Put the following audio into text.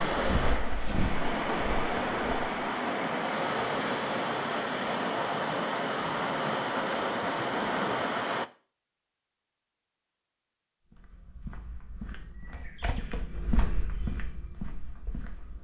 (no speech)